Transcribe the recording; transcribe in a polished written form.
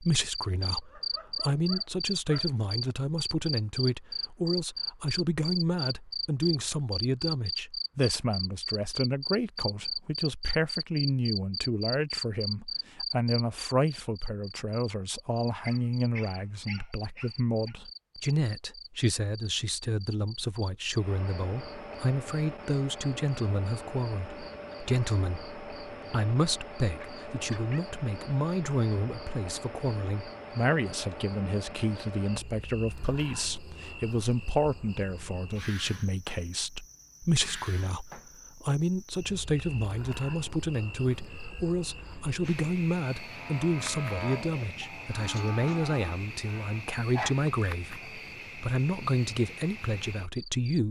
Mrs. Grinner, I am in such a state of mind that I must put an end to it, or else I shall be going mad and doing somebody a damage." This man was dressed in a greatcoat, which was perfectly new and too large for him, and in a frightful pair of trousers, all hanging in rags and black with mud. "Jeanette," she said as she stirred the lumps of white sugar in the bowl, "I'm afraid those two gentlemen have quarrelled. Gentlemen, I must beg that you will not make my drawing room a place for quarrelling." Marius had given his key to the Inspector of Police. It was important, therefore, that he should make haste. "Mrs. Grinner, I am in such a state of mind that I must put an end to it, or else I shall be going mad and doing somebody a damage. That I shall remain as I am till I'm carried to my grave. But I'm not going to give any pledge about it to you